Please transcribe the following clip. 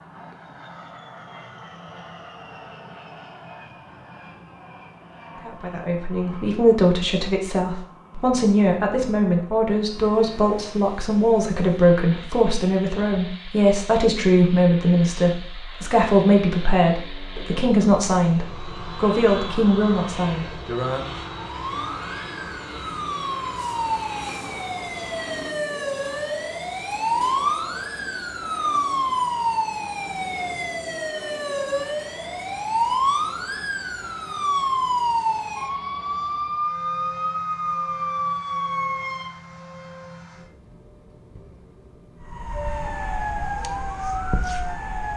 By that opening, leaving the door to shut of itself. Monseigneur, at this moment, orders, doors, bolts, locks and walls I could have broken, forced and overthrown. Yes, that is true, murmured the minister. The scaffold may be prepared, but the king has not signed. Gourville, the king will not sign. Durand.